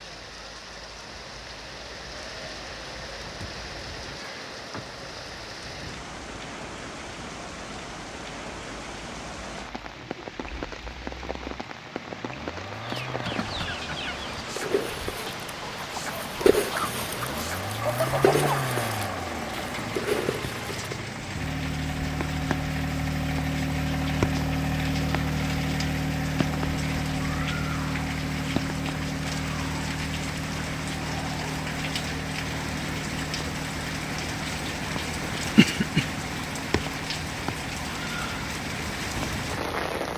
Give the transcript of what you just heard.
(no speech)